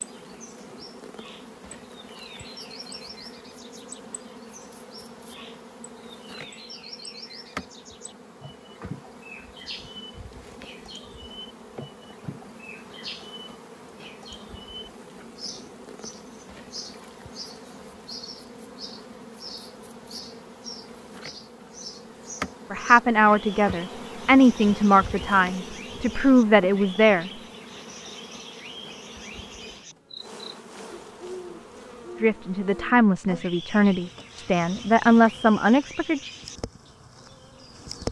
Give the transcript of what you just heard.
For half an hour together, anything to mark the time, to prove that it was there. Drift into the timelessness of eternity, stand that unless some unexpected